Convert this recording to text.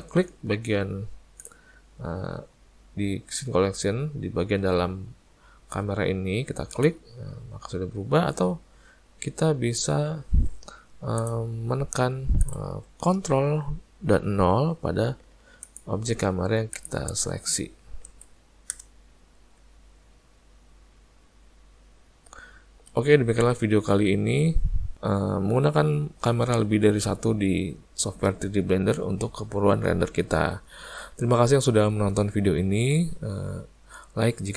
klik bagian di scene collection di bagian dalam kamera ini, kita klik, maka sudah berubah. Atau kita bisa menekan Ctrl dan 0 pada objek kamera yang kita seleksi. Oke, demikianlah video kali ini. Menggunakan kamera lebih dari satu di software 3D Blender untuk keperluan render kita. Terima kasih yang sudah menonton video ini. Like jika